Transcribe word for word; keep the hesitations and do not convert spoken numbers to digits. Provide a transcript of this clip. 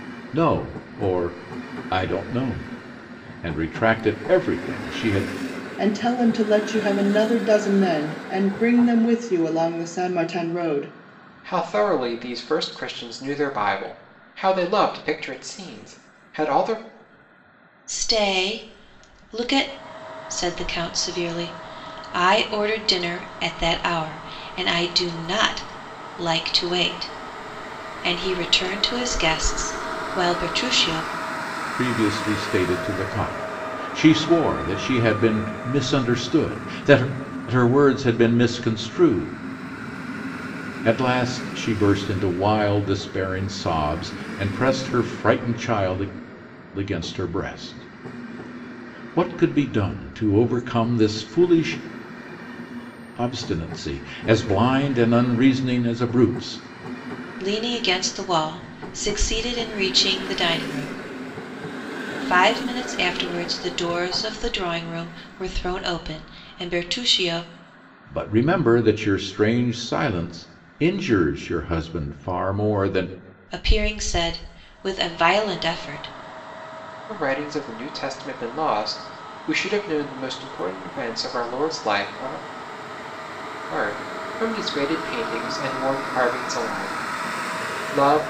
no, or I don't know, and retracted everything she had. And tell him to let you have another dozen men, and bring them with you along the Saint Martin road. How thoroughly these first Christians knew their Bible, how they loved to picture its scenes. Had all their... Stay. Look at... said the Count severely. I ordered dinner at that hour, and I do not like to wait. And he returned to his guests, while Petruchio previously stated to the Count. She swore that she had been misunderstood, that her, her words had been misconstrued. At last she burst into wild, despairing sobs and pressed her frightened child against her breast. What could be done to overcome this foolish obstinacy, as blind and unreasoning as a brute's? Leaning against the wall, succeeded in reaching the dining room. Five minutes afterwards the doors of the drawing room were thrown open, and Bertuccio... But remember that your strange silence injures your husband far more than... appearing said, with a violent effort. If the writings of the New Testament had been lost, we should have known the most important events of our Lord's life on earth from these graded paintings and worn carvings alone. Love,